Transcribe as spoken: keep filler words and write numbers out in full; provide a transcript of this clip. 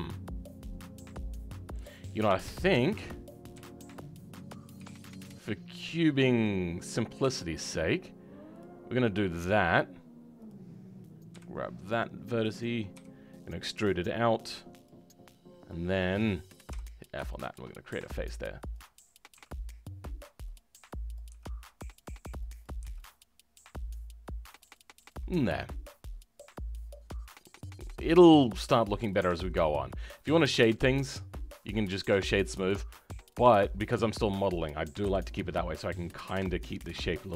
You know, I think for cubing simplicity's sake, we're going to do that. Grab that vertice, going to extrude it out, and then hit F on that, and we're going to create a face there. And there. It'll start looking better as we go on. If you want to shade things, you can just go shade smooth. But because I'm still modeling, I do like to keep it that way so I can kind of keep the shape a little